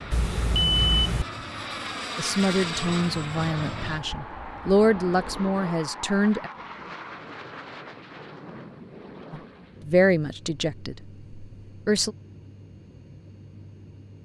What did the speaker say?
The smothered tones of violent passion. Lord Luxmore has turned very much dejected. Ursula